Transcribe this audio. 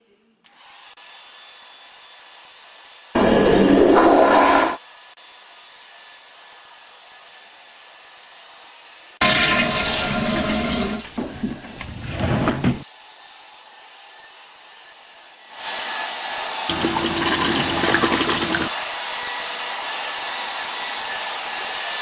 (no speech)